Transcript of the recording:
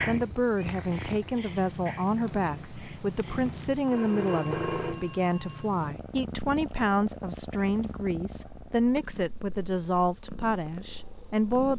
And the bird, having taken the vessel on her back, with the Prince sitting in the middle of it, began to fly. Heat 20 pounds of strained grease, then mix it with the dissolved potash, and boil